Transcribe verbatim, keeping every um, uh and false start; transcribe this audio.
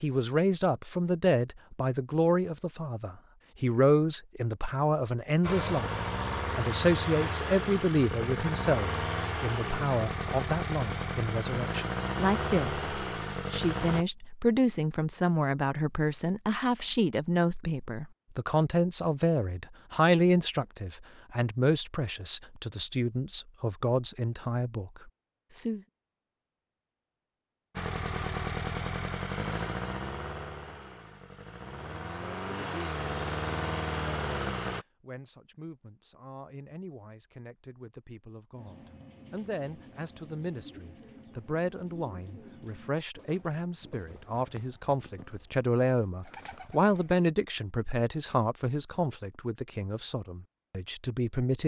He was raised up from the dead by the glory of the Father. He rose in the power of an endless life and associates every believer with himself in the power of that life in resurrection. Like this, she finished, producing from somewhere about her person a half sheet of notepaper. The contents are varied, highly instructive, and most precious to the students of God's entire book. Susan. When such movements are in any wise connected with the people of God. And then, as to the ministry, the bread and wine refreshed Abraham's spirit after his conflict with Chedorlaomer, while the benediction prepared his heart for his conflict with the king of Sodom, to be permitted